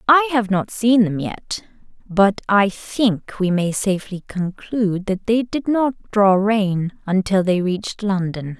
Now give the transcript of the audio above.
I have not seen them yet, but I think we may safely conclude that they did not draw rein until they reached London.